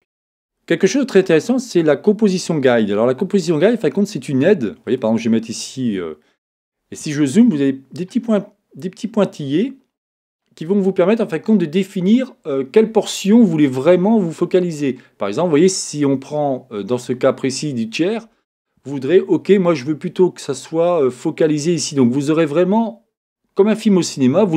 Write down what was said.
Quelque chose de très intéressant, c'est la composition guide. Alors la composition guide, en fin de compte, c'est une aide. Vous voyez, par exemple, je vais mettre ici, et si je zoome, vous avez des petits pointillés qui vont vous permettre, en fin de compte, de définir quelle portion vous voulez vraiment vous focaliser. Par exemple, vous voyez, si on prend, dans ce cas précis du tiers, vous voudrez, ok, moi je veux plutôt que ça soit focalisé ici. Donc vous aurez vraiment, comme un film au cinéma,